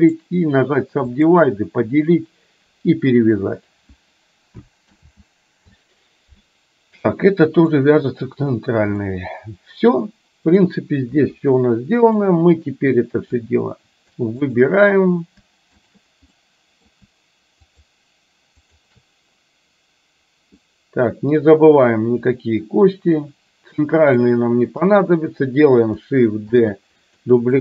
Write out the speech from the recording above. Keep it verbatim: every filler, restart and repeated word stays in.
И нажать Subdivide, поделить и перевязать. Так, это тоже вяжется к центральной. Все. В принципе, здесь все у нас сделано. Мы теперь это все дело выбираем. Так, не забываем никакие кости. Центральные нам не понадобятся. Делаем Shift D, дубликат.